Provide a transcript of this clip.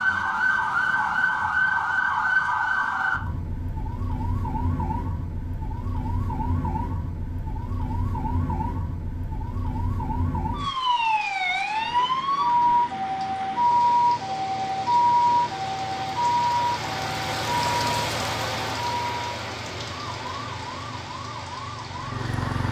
(no speech)